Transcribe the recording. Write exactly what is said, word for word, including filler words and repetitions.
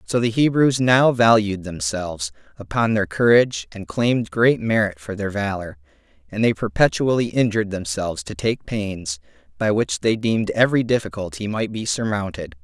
So the Hebrews now valued themselves upon their courage and claimed great merit for their valor, and they perpetually injured themselves to take pains, by which they deemed every difficulty might be surmounted.